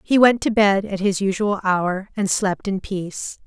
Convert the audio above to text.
He went to bed at his usual hour and slept in peace.